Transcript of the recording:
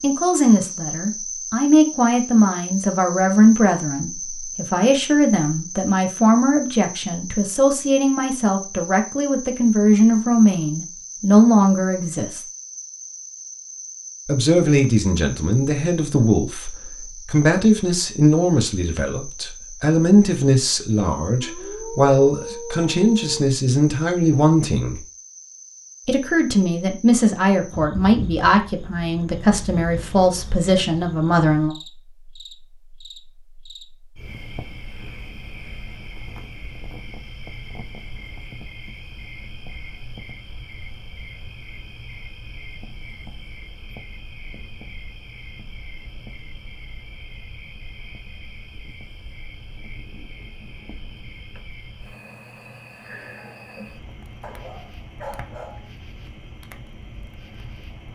In closing this letter, I may quiet the minds of our reverend brethren if I assure them that my former objection to associating myself directly with the conversion of Romain no longer exists. Observe, ladies and gentlemen, the head of the wolf. Combativeness enormously developed, alimentiveness large, while conscientiousness is entirely wanting. It occurred to me that Mrs. Eyrecourt might be occupying the customary false position of a mother-in-law.